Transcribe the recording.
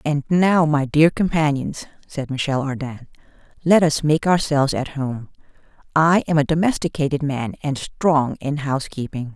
"And now, my dear companions," said Michel Ardan, "let us make ourselves at home. I am a domesticated man and strong in housekeeping.